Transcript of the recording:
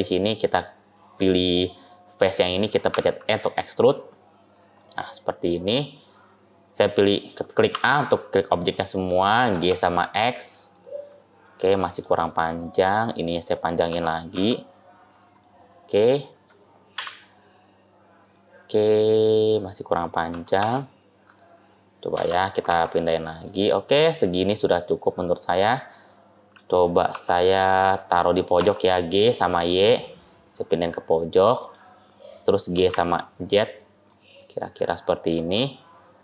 Di sini kita pilih face yang ini, kita pencet E untuk extrude. Nah, seperti ini. Saya pilih klik A untuk klik objeknya semua, G sama X. Oke, masih kurang panjang. Ini saya panjangin lagi. Oke, masih kurang panjang. Coba ya, kita pindahin lagi. Oke, segini sudah cukup menurut saya. Coba saya taruh di pojok ya, G sama Y. Saya pindahin ke pojok. Terus G sama Z. Kira-kira seperti ini.